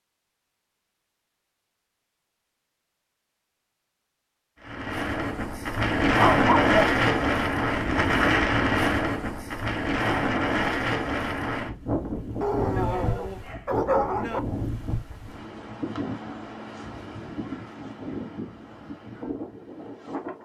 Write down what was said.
(no speech)